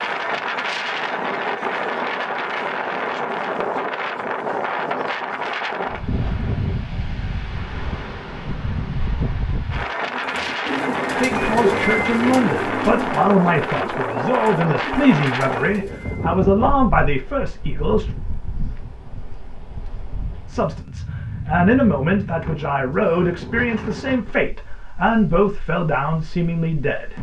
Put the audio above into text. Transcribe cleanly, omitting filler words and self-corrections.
Church in London, but while my thoughts were absorbed in this pleasing reverie, I was alarmed by the first eagle's substance, and in a moment that which I rode experienced the same fate, and both fell down seemingly dead.